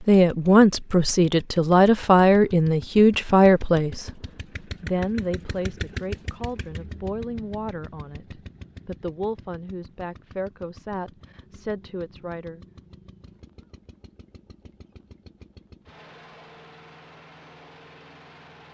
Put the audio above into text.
They at once proceeded to light a fire in the huge fireplace. Then they placed a great cauldron of boiling water on it. But the wolf on whose back Ferko sat said to its rider,